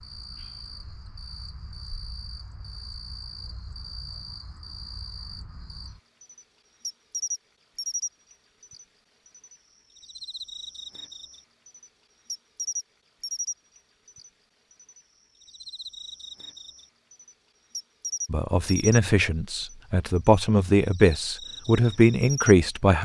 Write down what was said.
Of the inefficients at the bottom of the abyss would have been increased by